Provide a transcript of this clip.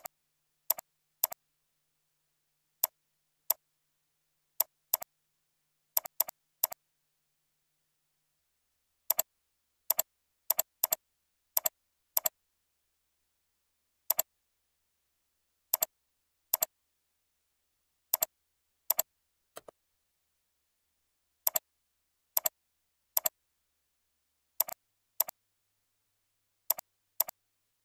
(no speech)